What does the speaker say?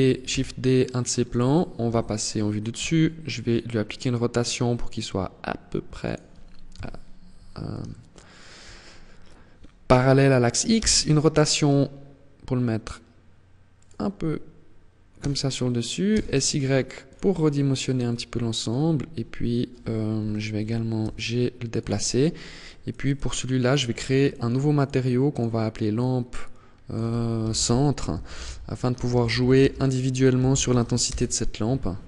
Et Shift D, un de ces plans, on va passer en vue de dessus. Je vais lui appliquer une rotation pour qu'il soit à peu près parallèle à l'axe X. Une rotation pour le mettre un peu comme ça sur le dessus. SY pour redimensionner un petit peu l'ensemble. Et puis, je vais également le déplacer. Et puis, pour celui-là, je vais créer un nouveau matériau qu'on va appeler lampe centre, afin de pouvoir jouer individuellement sur l'intensité de cette lampe.